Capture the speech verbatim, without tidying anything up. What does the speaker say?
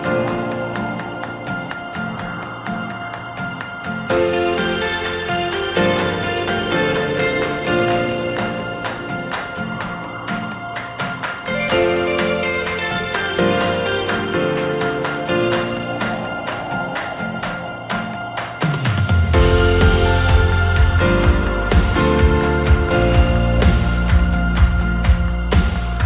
(no speech)